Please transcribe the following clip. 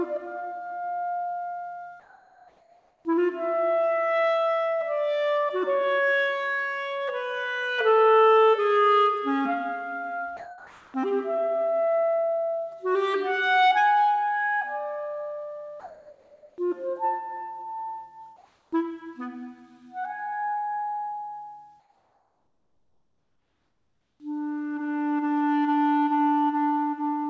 (no speech)